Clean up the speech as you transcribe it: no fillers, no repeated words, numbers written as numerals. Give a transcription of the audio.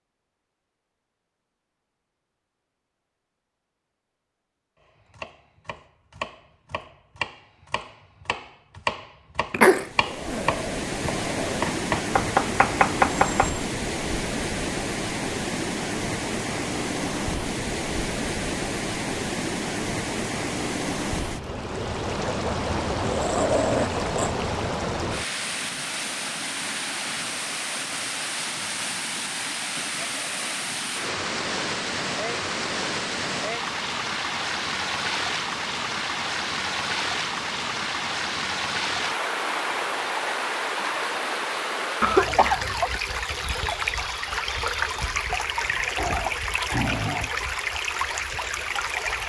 (no speech)